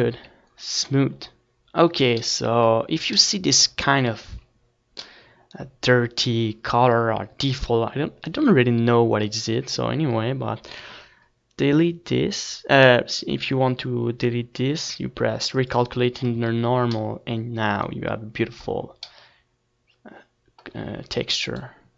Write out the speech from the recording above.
Good. Smooth. Okay, so if you see this kind of dirty color or default, I don't really know what is it. So anyway, but delete this. If you want to delete this, you press recalculate in the normal, and now you have a beautiful texture.